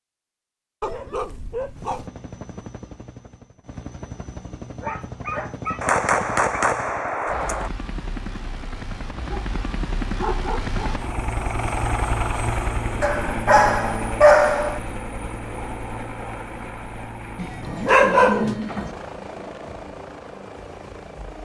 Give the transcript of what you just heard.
(no speech)